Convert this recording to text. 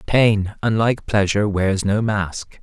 Pain, unlike pleasure, wears no mask.